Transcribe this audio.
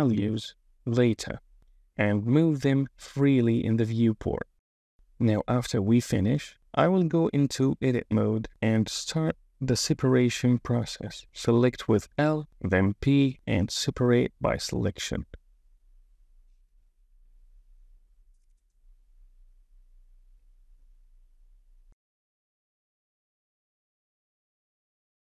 values later and move them freely in the viewport. Now, after we finish, I will go into edit mode and start the separation process. Select with L, then P, and separate by selection.